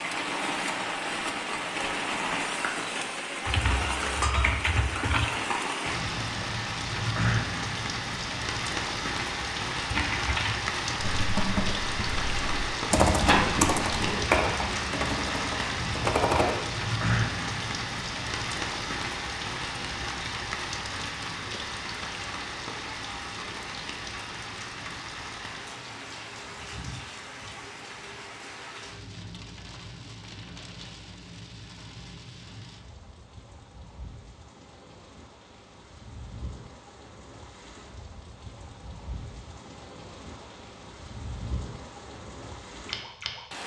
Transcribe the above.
(no speech)